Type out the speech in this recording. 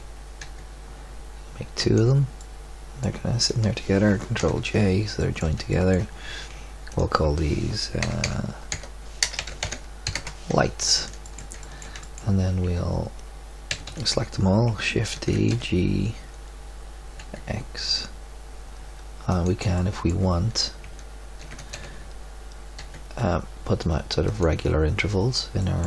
Make 2 of them. They're kind of sitting there together. Control J, so they're joined together. We'll call these lights, and then we'll select them all. Shift D, G, X. We can, if we want, put them at sort of regular intervals in our